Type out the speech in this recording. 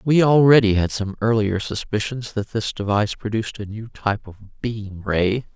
We already had some earlier suspicions that this device produced a new type of beam ray.